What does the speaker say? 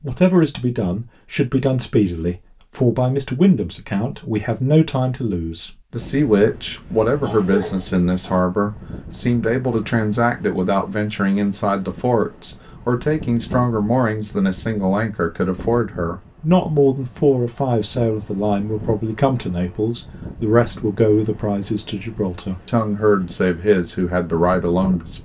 Whatever is to be done should be done speedily, for by Mr. Wyndham's account we have no time to lose. The Sea Witch, whatever her business in this harbour, seemed able to transact it without venturing inside the forts, or taking stronger moorings than a single anchor could afford her. Not more than 4 or 5 sail of the line will probably come to Naples, the rest will go with the prizes to Gibraltar. Tongue heard save his who had the right alone to speak.